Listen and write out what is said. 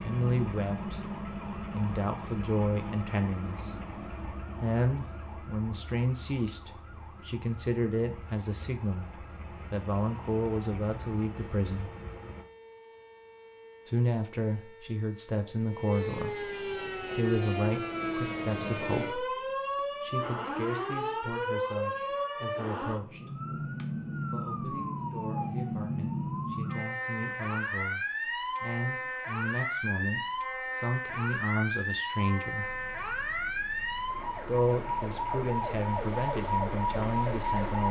Emily wept in doubtful joy and tenderness, and, when the strain ceased, she considered it as a signal that Valancourt was about to leave the prison. Soon after, she heard steps in the corridor. They were the light, quick steps of Hope. She could scarcely support herself as they approached, but opening the door of the apartment, she advanced to meet Valancourt, and, in the next moment, sunk in the arms of a stranger. Though his prudence having prevented him from telling the sentinel